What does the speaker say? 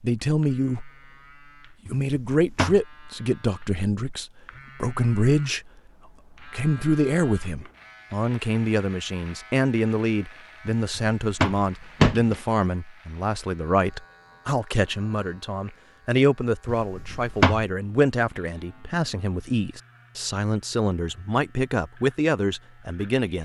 They tell me you made a great trip to get Dr. Hendricks. Broken Bridge. Came through the air with him. On came the other machines, Andy in the lead, then the Santos Dumont, then the Farman, and lastly the Wright. "I'll catch him," muttered Tom, and he opened the throttle a trifle wider and went after Andy, passing him with ease. Silent cylinders might pick up with the others and begin again.